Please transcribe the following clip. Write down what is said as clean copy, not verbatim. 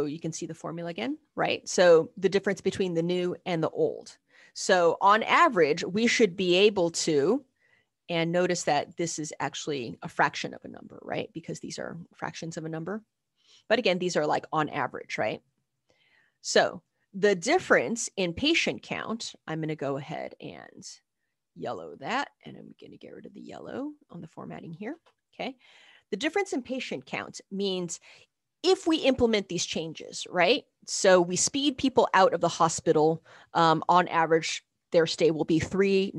you can see the formula again, right? So the difference between the new and the old. So on average, we should be able to, and notice that this is actually a fraction of a number, right? Because these are fractions of a number. But again, these are like on average, right? So the difference in patient count, I'm going to go ahead and yellow that, and I'm going to get rid of the yellow on the formatting here, okay? The difference in patient count means if we implement these changes, right? So we speed people out of the hospital, on average, their stay will be 3